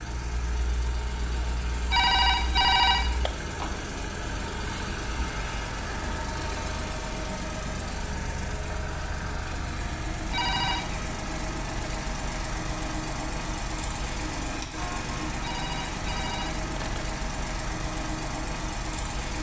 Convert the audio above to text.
(no speech)